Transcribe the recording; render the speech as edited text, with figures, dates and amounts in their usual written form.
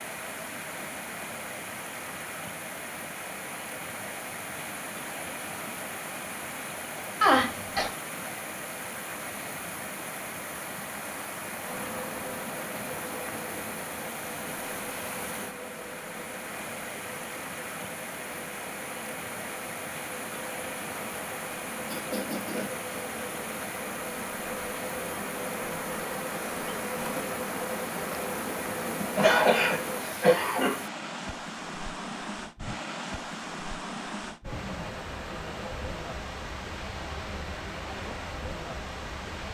(no speech)